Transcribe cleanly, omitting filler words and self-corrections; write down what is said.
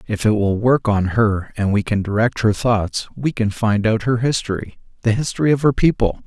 If it will work on her and we can direct her thoughts, we can find out her history, the history of her people.